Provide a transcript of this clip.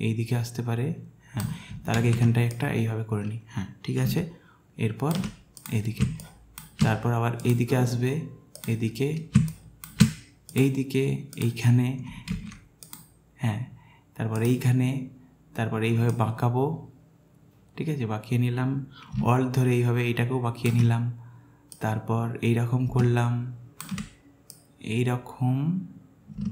এই দিকে আসতে পারে। হ্যাঁ, তার আগে এখানটায় একটা এইভাবে করে নিই। হ্যাঁ, ঠিক আছে। এরপর এইদিকে, তারপর আবার এইদিকে আসবে, এইদিকে, এইদিকে, এইখানে, হ্যাঁ, তারপর এইখানে, তারপর এইভাবে বাঁকাবো। ঠিক আছে, বাঁকিয়ে নিলাম। অল্ট ধরে এইভাবে এইটাকেও বাঁকিয়ে নিলাম। তারপর এইরকম করলাম, এইরকম